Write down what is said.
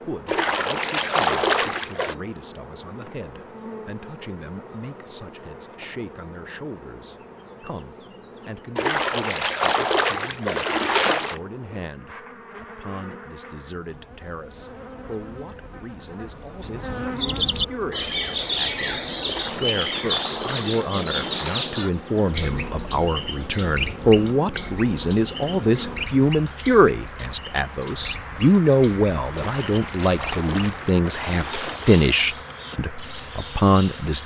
wood helps the child hit the greatest of us on the head, and touching them make such heads shake on their shoulders. Come, and converse with us for 5 minutes, sword in hand, upon this deserted terrace. For what reason is all this fury? Swear first, on your honor, not to inform him of our return. For what reason is all this fume and fury? Asked Athos. You know well that I don't like to leave things half-finished. Upon this